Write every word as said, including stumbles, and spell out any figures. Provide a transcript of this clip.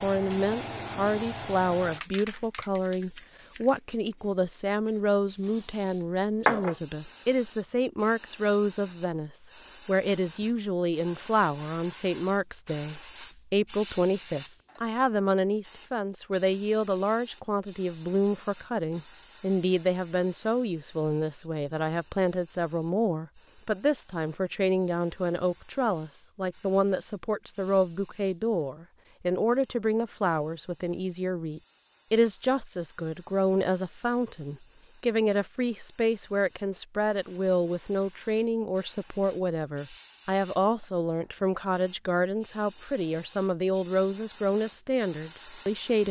For an immense, hardy flower of beautiful coloring, what can equal the salmon rose Moutan Reine Elizabeth? It is the Saint Mark's rose of Venice, where it is usually in flower on Saint Mark's Day, April twenty-fifth. I have them on an east fence where they yield a large quantity of bloom for cutting. Indeed, they have been so useful in this way that I have planted several more, but this time for training down to an oak trellis, like the one that supports the row of Bouquet d'Or, in order to bring the flowers within easier reach. It is just as good grown as a fountain, giving it a free space where it can spread at will with no training or support whatever. I have also learnt from cottage gardens how pretty are some of the old roses grown as standards, shaded